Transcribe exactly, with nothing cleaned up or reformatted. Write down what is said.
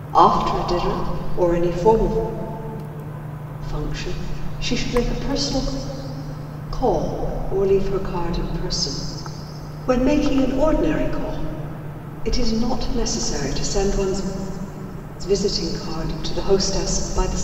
After dinner, or any formal function, she should make a personal call or leave her card in person. When making an ordinary call, it is not necessary to send one's visiting card to the hostess by the